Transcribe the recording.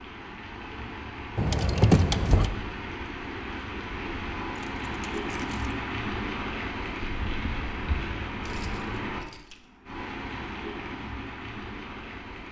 (no speech)